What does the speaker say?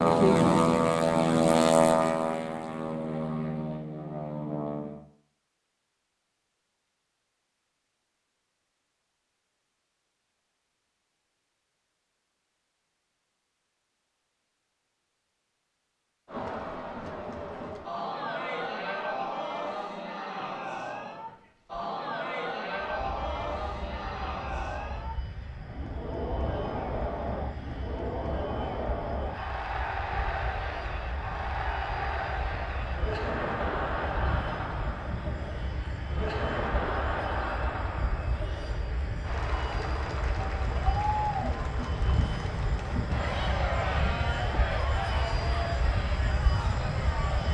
(no speech)